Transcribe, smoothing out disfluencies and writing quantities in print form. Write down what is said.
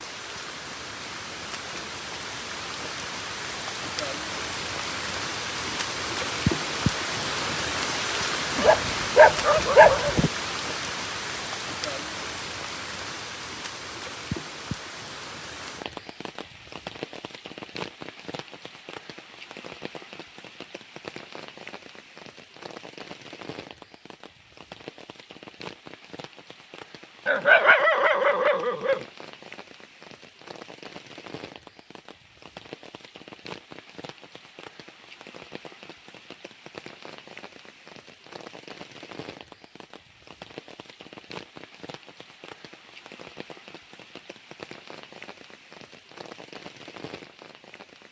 (no speech)